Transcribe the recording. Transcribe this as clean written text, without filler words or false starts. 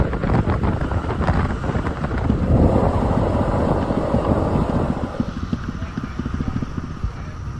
(no speech)